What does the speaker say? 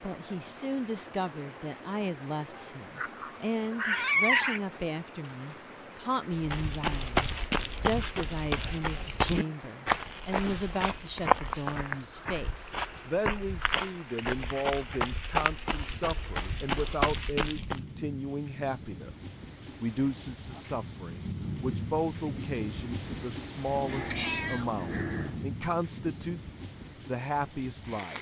But he soon discovered that I had left him, and, rushing up after me, caught me in his arms, just as I had entered the chamber, and was about to shut the door in his face. Then we see them involved in constant suffering and without any continuing happiness, reduces the suffering which both occasion to the smallest amount, and constitutes the happiest life.